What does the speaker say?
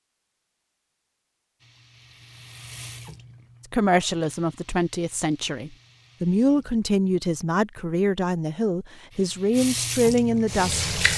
Commercialism of the 20th century. The mule continued his mad career down the hill, his reins trailing in the dust.